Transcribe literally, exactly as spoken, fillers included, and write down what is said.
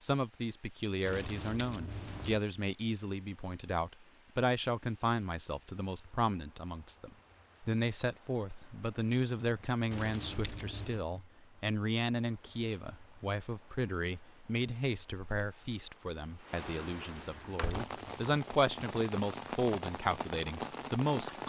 Some of these peculiarities are known, the others may easily be pointed out, but I shall confine myself to the most prominent amongst them." Then they set forth, but the news of their coming ran swifter still, and Rhiannon and Kieva, wife of Pryderi, made haste to prepare a feast for them. Had the illusions of glory is unquestionably the most cold and calculating, the most